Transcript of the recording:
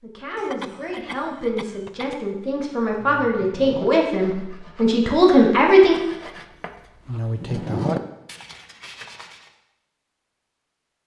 The cow was a great help in suggesting things for my father to take with him, and she told him everything. Now we take the hot